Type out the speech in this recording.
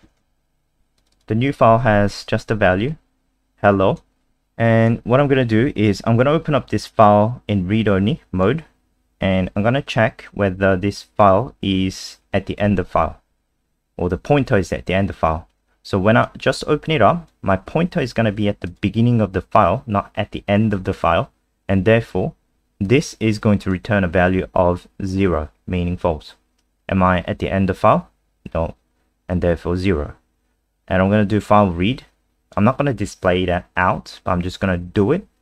The new file has just a value, hello. And what I'm going to do is I'm going to open up this file in read-only mode, and I'm going to check whether this file is at the end of file, or the pointer is at the end of file. So when I just open it up, my pointer is going to be at the beginning of the file, not at the end of the file. And therefore, this is going to return a value of 0, meaning false. Am I at the end of file? No, and therefore 0. And I'm going to do file read. I'm not going to display that out, but I'm just going to do it.